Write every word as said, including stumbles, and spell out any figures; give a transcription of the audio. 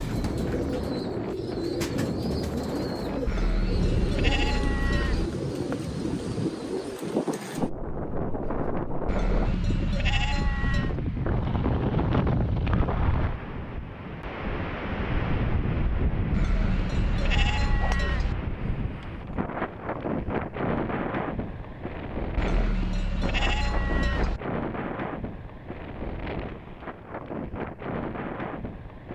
(no speech)